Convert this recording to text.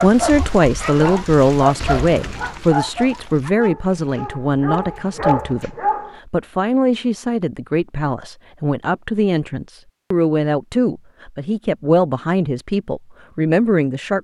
Once or twice the little girl lost her way, for the streets were very puzzling to one not accustomed to them. But finally she sighted the great palace and went up to the entrance. Guru went out too, but he kept well behind his people, remembering the sharp